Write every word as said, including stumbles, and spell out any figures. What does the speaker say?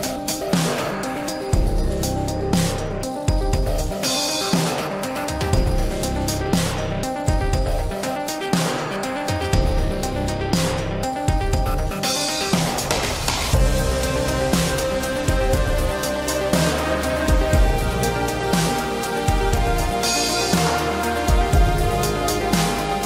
(no speech)